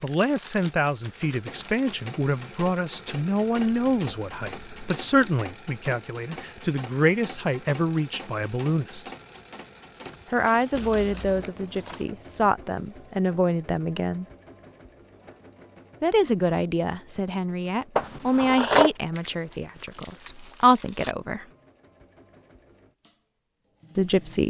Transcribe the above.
The last 10,000 feet of expansion would have brought us to no one knows what height, but certainly, we calculated, to the greatest height ever reached by a balloonist. Her eyes avoided those of the gypsy, sought them, and avoided them again. "That is a good idea," said Henriette, "only I hate amateur theatricals. I'll think it over." The gypsy